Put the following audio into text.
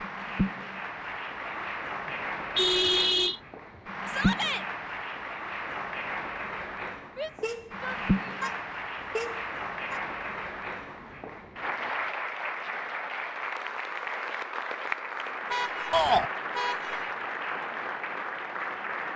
Oh!